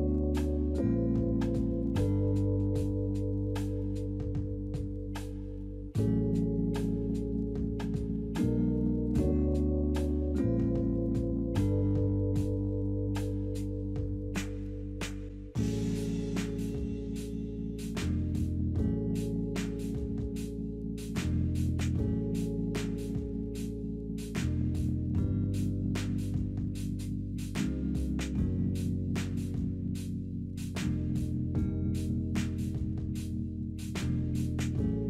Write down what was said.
(no speech)